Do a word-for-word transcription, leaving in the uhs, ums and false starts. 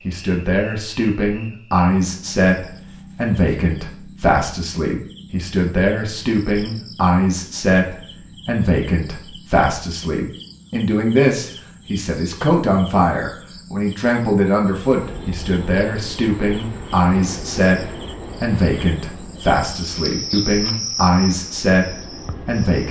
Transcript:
He stood there, stooping, eyes set and vacant, fast asleep. He stood there, stooping, eyes set and vacant, fast asleep. In doing this, he set his coat on fire. When he trampled it underfoot, he stood there, stooping, eyes set and vacant, fast asleep. Stooping, eyes set and vacant.